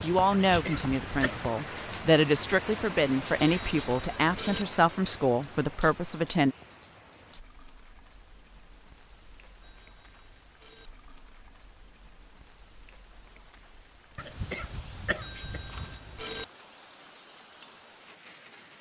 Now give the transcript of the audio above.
You all know," continued the principal, "that it is strictly forbidden for any pupil to absent herself from school for the purpose of attending